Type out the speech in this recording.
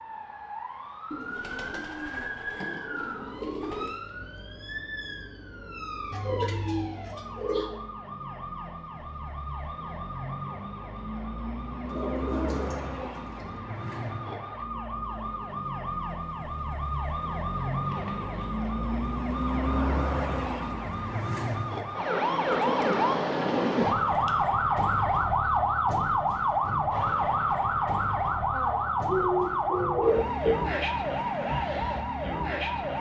(no speech)